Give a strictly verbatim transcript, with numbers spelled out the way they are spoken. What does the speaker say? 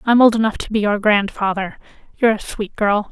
I'm old enough to be your grandfather. You're a sweet girl.